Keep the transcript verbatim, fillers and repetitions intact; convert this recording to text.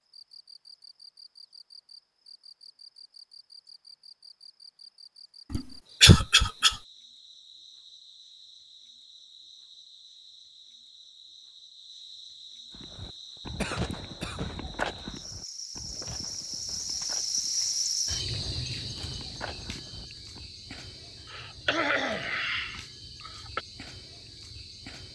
(no speech)